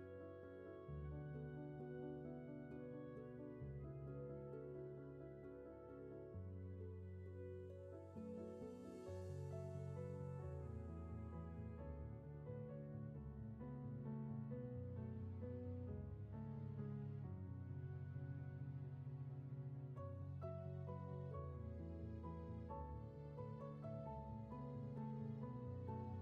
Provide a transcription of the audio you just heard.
(no speech)